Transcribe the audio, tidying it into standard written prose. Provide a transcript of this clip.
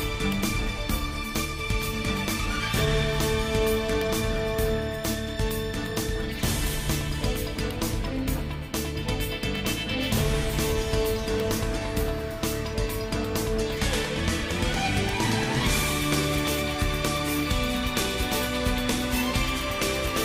(no speech)